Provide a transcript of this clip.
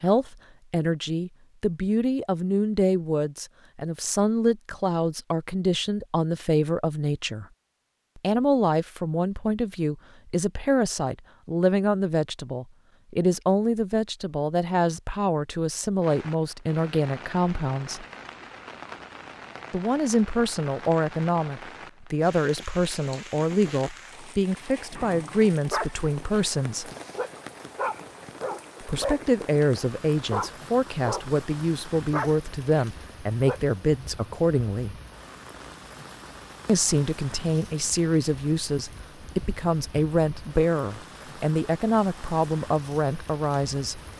Health, energy, the beauty of noonday woods and of sunlit clouds are conditioned on the favor of nature. Animal life, from one point of view, is a parasite living on the vegetable. It is only the vegetable that has power to assimilate most inorganic compounds. The one is impersonal or economic. The other is personal or legal, being fixed by agreements between persons. Prospective heirs of agents forecast what the use will be worth to them and make their bids accordingly. Is seen to contain a series of uses. It becomes a rent bearer, and the economic problem of rent arises.